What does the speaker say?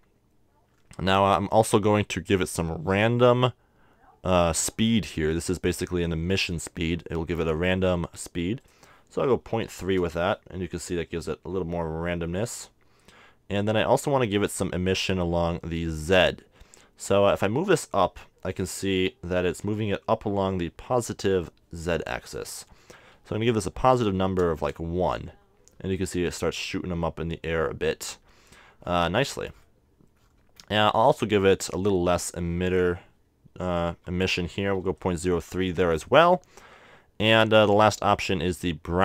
Now I'm also going to give it some random speed here. This is basically an emission speed. It will give it a random speed. So I'll go 0.3 with that, and you can see that gives it a little more randomness. And then I also want to give it some emission along the Z. So if I move this up, I can see that it's moving it up along the positive Z-axis. So I'm going to give this a positive number of like 1. And you can see it starts shooting them up in the air a bit nicely. And I'll also give it a little less emission here. We'll go 0.03 there as well. And the last option is the brown